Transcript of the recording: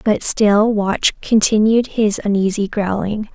but still Watch continued his uneasy growling.